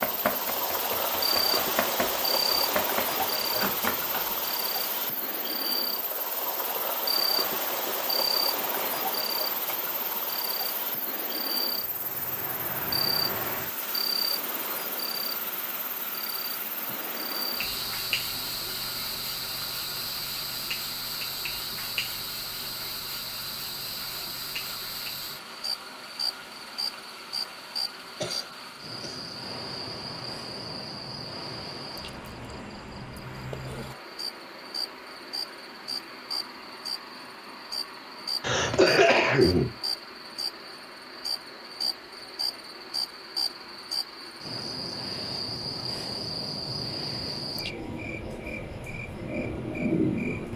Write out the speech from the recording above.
(no speech)